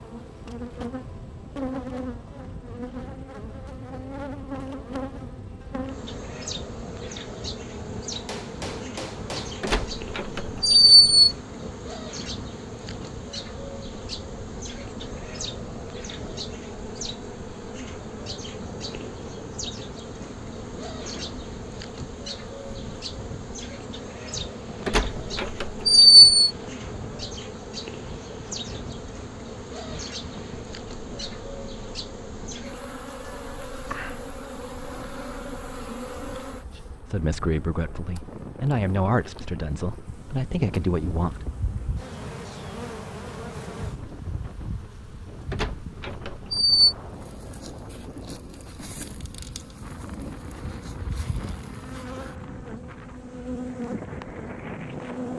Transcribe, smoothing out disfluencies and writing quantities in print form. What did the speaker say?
Said Miss Greaves regretfully. And I am no artist, Mr. Denzel, but I think I can do what you want.